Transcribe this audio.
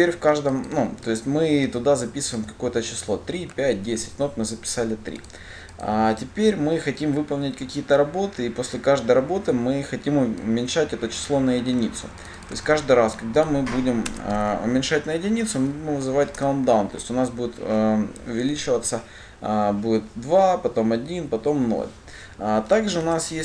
Теперь в каждом, то есть мы туда записываем какое-то число, 3, 5, 10, вот мы записали 3. А теперь мы хотим выполнить какие-то работы, и после каждой работы мы хотим уменьшать это число на единицу. То есть каждый раз, когда мы будем уменьшать на единицу, мы будем вызывать countdown, то есть у нас будет увеличиваться, будет 2, потом 1, потом 0. Также у нас есть